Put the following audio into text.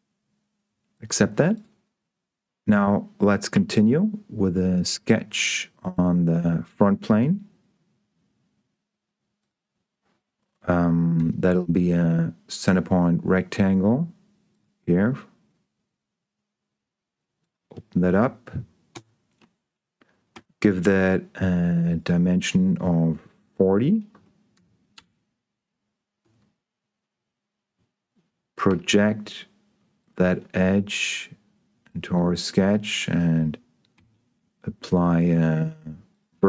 Accept that. Now let's continue with a sketch on the front plane. That'll be a center point rectangle here. Open that up. Give that a dimension of 40. Project that edge into our sketch and apply a